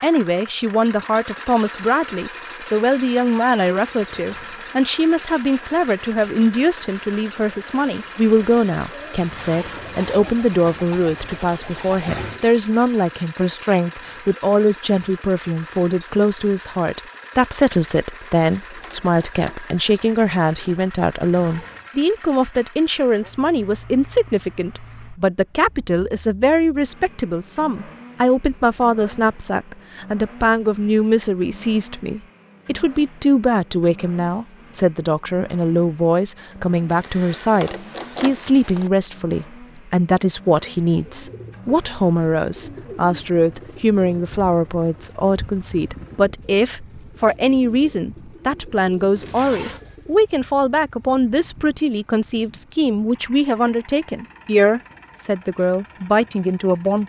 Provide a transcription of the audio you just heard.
Anyway, she won the heart of Thomas Bradley, the wealthy young man I referred to, and she must have been clever to have induced him to leave her his money. "We will go now," Kemp said, and opened the door for Ruth to pass before him. There is none like him for strength, with all his gentle perfume folded close to his heart. "That settles it, then," smiled Kemp, and shaking her hand, he went out alone. The income of that insurance money was insignificant, but the capital is a very respectable sum. I opened my father's knapsack, and a pang of new misery seized me. "It would be too bad to wake him now," said the doctor in a low voice, coming back to her side. "He is sleeping restfully, and that is what he needs." "What, Homer Rose?" asked Ruth, humoring the flower poet's odd conceit. "But if, for any reason, that plan goes awry, we can fall back upon this prettily conceived scheme which we have undertaken." "Dear," said the girl, biting into a bonbon